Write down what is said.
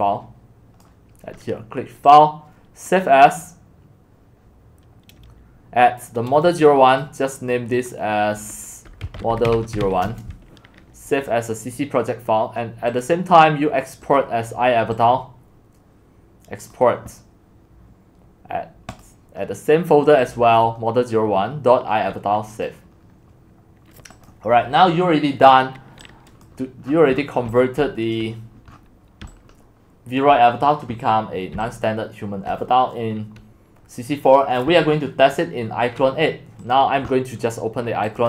File. Right here, click File, Save As. At the model 01, just name this as model 01. Save as a CC project file, and at the same time you export as iAvatar. Export at the same folder as well, model 01.iAvatar save. Alright, now you're already done. You already converted the Vroid avatar to become a non-standard human avatar in CC4, and we are going to test it in iClone 8. Now I'm going to just open the iClone